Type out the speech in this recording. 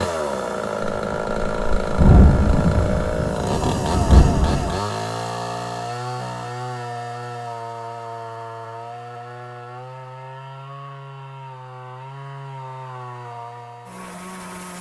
(no speech)